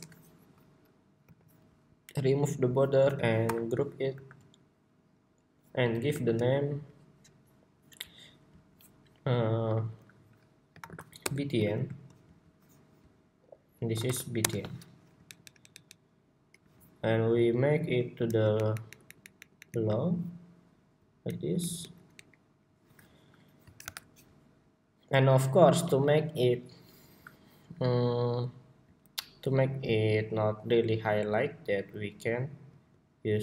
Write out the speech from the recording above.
remove the border and group it and give the name btn. This is btn, and we make it to the below like this. And of course, to make it not really highlight that, we can